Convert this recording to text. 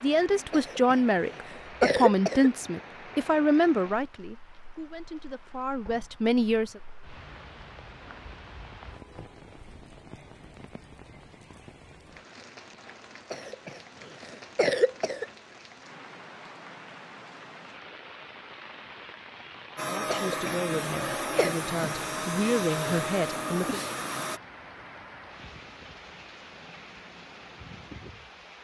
The eldest was John Merrick, a common tinsmith, if I remember rightly, who went into the far west many years ago. Used to go with him, she returned, rearing her head and looking.